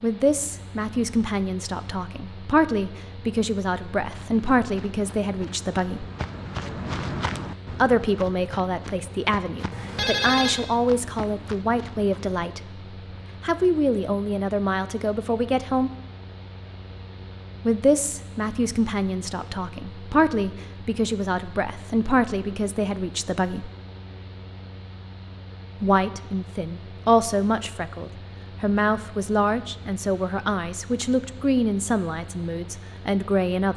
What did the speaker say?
With this, Matthew's companion stopped talking, partly because she was out of breath, and partly because they had reached the buggy. Other people may call that place the Avenue, but I shall always call it the White Way of Delight. Have we really only another mile to go before we get home? With this, Matthew's companion stopped talking, partly because she was out of breath, and partly because they had reached the buggy. White and thin, also much freckled. Her mouth was large, and so were her eyes, which looked green in some lights and moods, and grey in others.